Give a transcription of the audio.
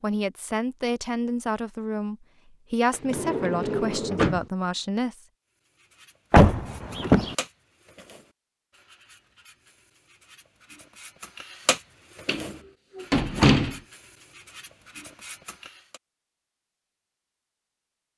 When he had sent the attendants out of the room, he asked me several odd questions about the Marchioness.